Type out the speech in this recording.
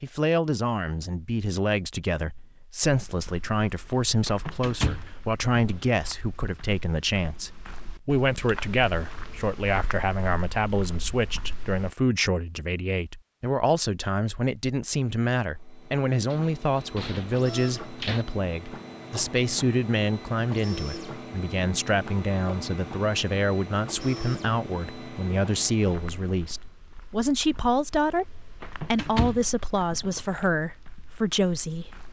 He flailed his arms and beat his legs together, senselessly trying to force himself closer while trying to guess who could have taken the chance. We went through it together, shortly after having our metabolism switched during the food shortage of '88. There were also times when it didn't seem to matter, and when his only thoughts were for the villages and the plague. The spacesuited man climbed into it and began strapping down so that the rush of air would not sweep him outward when the other seal was released. Wasn't she Paul's daughter? And all this applause was for her, for Josie.